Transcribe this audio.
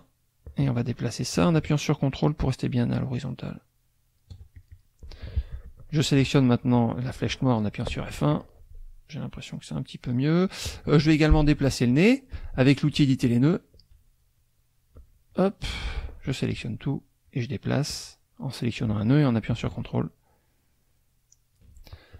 Et on va déplacer ça en appuyant sur CTRL pour rester bien à l'horizontale. Je sélectionne maintenant la flèche noire en appuyant sur F1. J'ai l'impression que c'est un petit peu mieux. Je vais également déplacer le nez avec l'outil éditer les nœuds. Hop, je sélectionne tout et je déplace en sélectionnant un nœud et en appuyant sur CTRL.